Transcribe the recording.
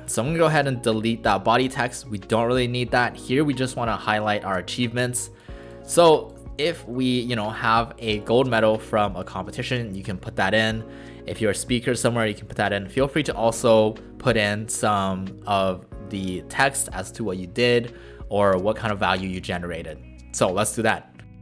So I'm gonna go ahead and delete that body text. We don't really need that. Here we just want to highlight our achievements. So if we, have a gold medal from a competition, you can put that in. If you're a speaker somewhere, you can put that in. Feel free to also put in some of the text as to what you did or what kind of value you generated. So let's do that.